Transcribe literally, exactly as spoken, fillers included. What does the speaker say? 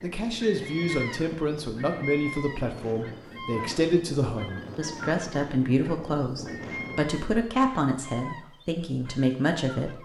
The cashier's views on temperance were not merely for the platform, they extended to the home. It was dressed up in beautiful clothes, but to put a cap on its head, thinking to make much of it,